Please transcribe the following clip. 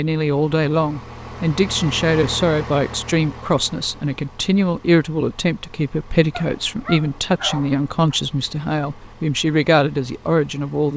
nearly all day long, and Dixon showed her sorrow by extreme crossness and a continual irritable attempt to keep her petticoats from even touching the unconscious Mr. Hale, whom she regarded as the origin of all